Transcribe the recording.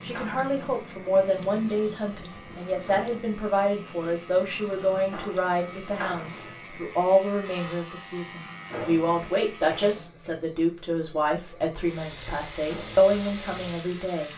She could hardly hope for more than one day's hunting, and yet that had been provided for as though she were going to ride with the hounds through all the remainder of the season. "We won't wait, Duchess," said the Duke to his wife at 8:03, going and coming every day,